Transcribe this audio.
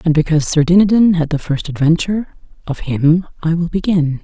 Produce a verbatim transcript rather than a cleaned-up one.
And because Sir Dinadan had the first adventure, of him I will begin.